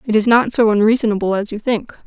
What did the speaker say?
It is not so unreasonable as you think.